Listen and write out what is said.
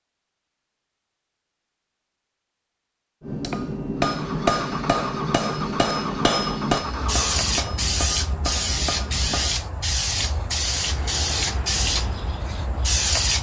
(no speech)